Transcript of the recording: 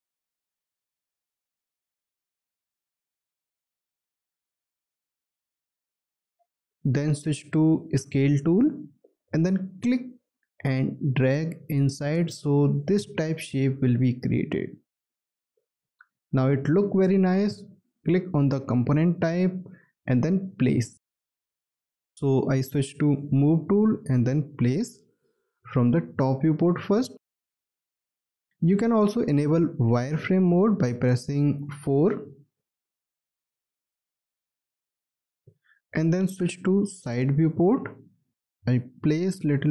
Then switch to scale tool and then click and drag inside, so this type shape will be created. Now it look very nice. Click on the component type and then place. So I switch to move tool and then place from the top viewport first. You can also enable wireframe mode by pressing 4 and then switch to side viewport. I place little